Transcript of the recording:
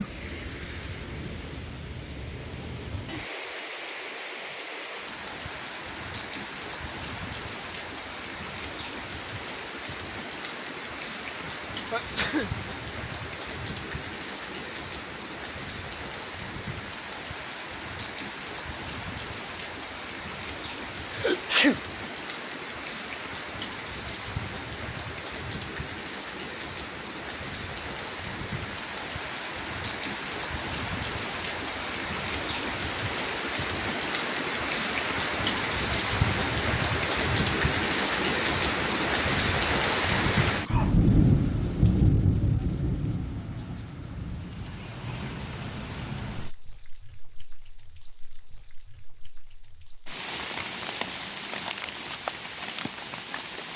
But